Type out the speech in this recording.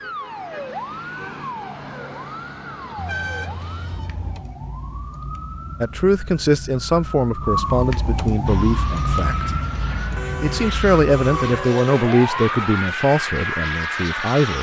That truth consists in some form of correspondence between belief and fact. It seems fairly evident that if there were no beliefs, there could be no falsehood and no truth either.